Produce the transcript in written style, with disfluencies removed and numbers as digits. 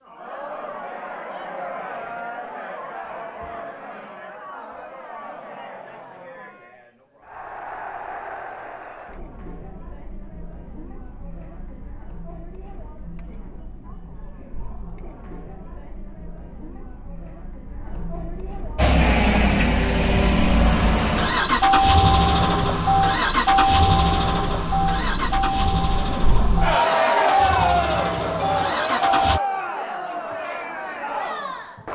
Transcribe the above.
(no speech)